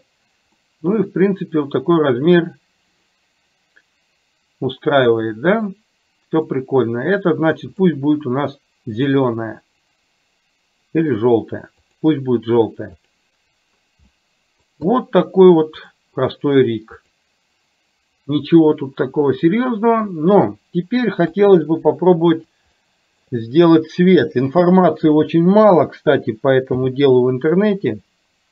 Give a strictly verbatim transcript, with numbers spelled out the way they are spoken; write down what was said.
Ну и в принципе вот такой размер устраивает, да? Все прикольно. Это значит, пусть будет у нас зеленая или желтая. Пусть будет желтая. Вот такой вот простой риг. Ничего тут такого серьезного. Но теперь хотелось бы попробовать сделать цвет. Информации очень мало, кстати, по этому делу в интернете.